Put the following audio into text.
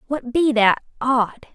What be that odd?